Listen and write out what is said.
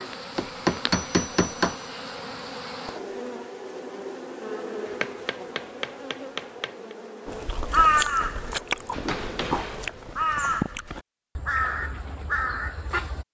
(no speech)